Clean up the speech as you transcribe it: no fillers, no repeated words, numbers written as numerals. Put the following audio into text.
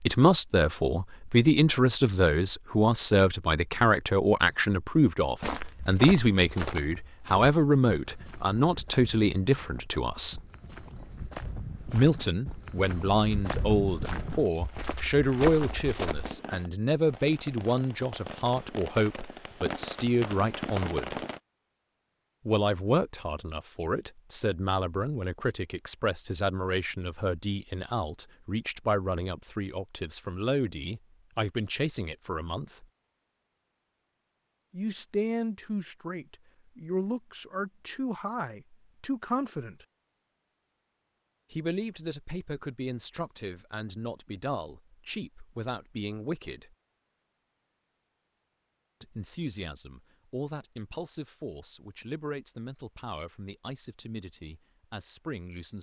It must, therefore, be the interest of those who are served by the character or action approved of, and these, we may conclude, however remote, are not totally indifferent to us. Milton, when blind, old, and poor, showed a royal cheerfulness, and never bated one jot of heart or hope, but steered right onward. "Well, I've worked hard enough for it," said Malibran when a critic expressed his admiration of her D in alt, reached by running up 3 octaves from low D. "I've been chasing it for a month." "You stand too straight. Your looks are too high, too confident." He believed that a paper could be instructive and not be dull, cheap without being wicked. Enthusiasm, or that impulsive force which liberates the mental power from the ice of timidity, as spring loosens